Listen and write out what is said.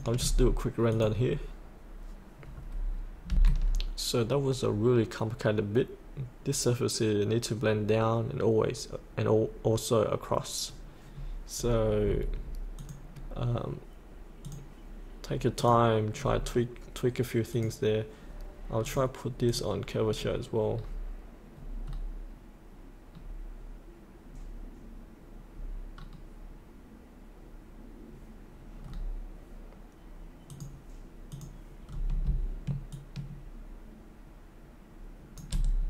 I'll just do a quick rundown here. So that was a really complicated bit. This surface here needs to blend down and always and also across. So take your time, try tweak a few things there. I'll try put this on curvature as well.